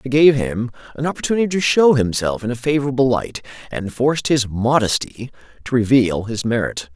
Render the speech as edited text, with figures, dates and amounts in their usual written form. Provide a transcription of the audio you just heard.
gave him an opportunity to show himself in a favorable light and forced his modesty to reveal his merit.